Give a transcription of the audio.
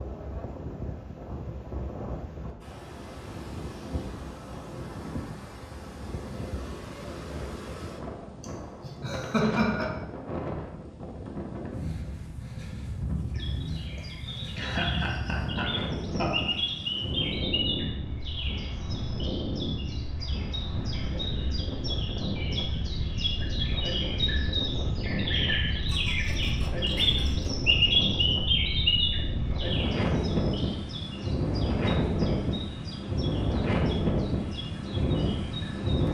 (no speech)